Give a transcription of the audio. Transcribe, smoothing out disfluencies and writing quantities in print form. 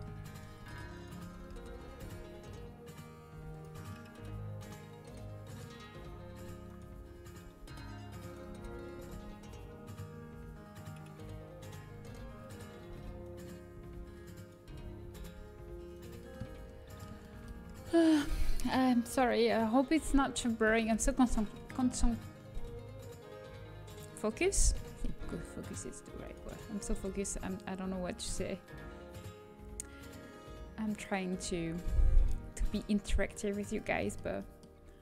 I'm sorry, I hope it's not too boring. I'm so focus? I think good focus is the right word. I'm so focused, I don't know what to say. I'm trying to be interactive with you guys, but